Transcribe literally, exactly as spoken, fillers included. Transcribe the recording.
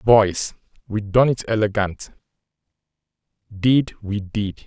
Boys, we done it elegant. Did we did.